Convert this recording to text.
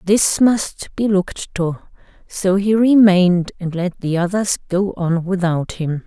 This must be looked to, so he remained and let the others go on without him.